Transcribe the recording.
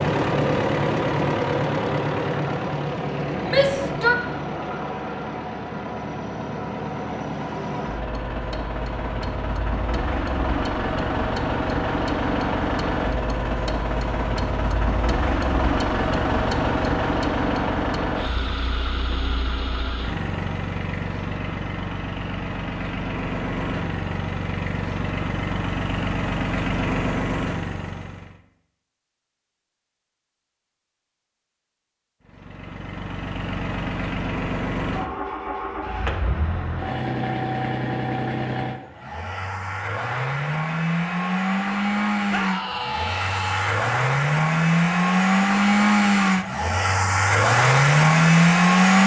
(no speech)